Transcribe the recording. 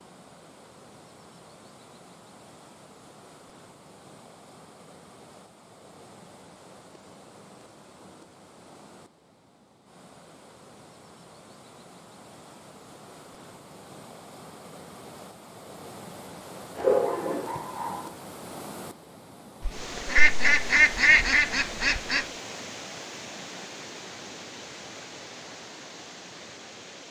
(no speech)